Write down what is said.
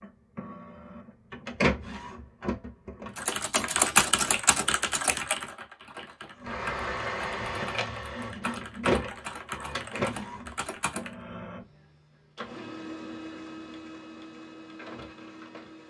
(no speech)